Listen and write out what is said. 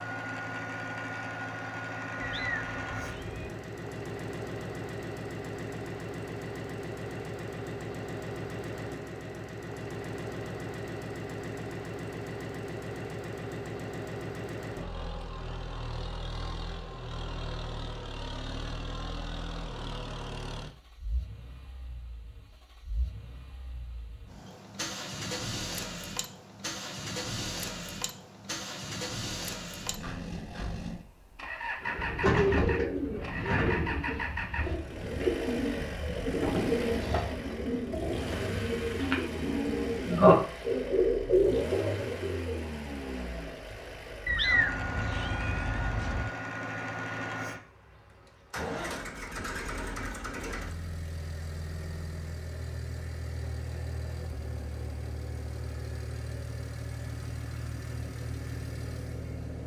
(no speech)